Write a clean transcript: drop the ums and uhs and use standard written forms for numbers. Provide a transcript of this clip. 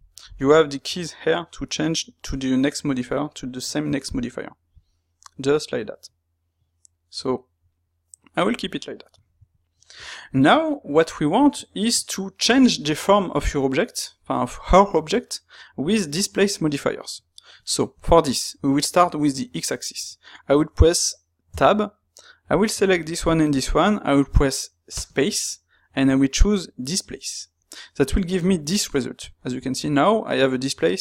You have the keys here to change to the next modifier, to the same next modifier. Just like that. So I will keep it like that. Now what we want is to change the form of your object, of our object, with displace modifiers. So for this, we will start with the x-axis. I will press Tab, I will select this one and this one, I will press space, and I will choose displace. That will give me this result. As you can see now, I have a displace